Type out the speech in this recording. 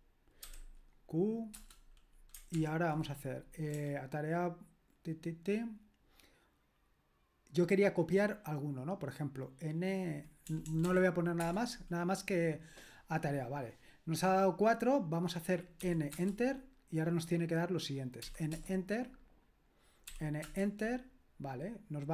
Q. Y ahora vamos a hacer a tarea Yo quería copiar alguno, ¿no? Por ejemplo, N, no le voy a poner nada más que a tarea, vale. Nos ha dado 4, vamos a hacer N, Enter, y ahora nos tiene que dar los siguientes. N, Enter, vale, nos va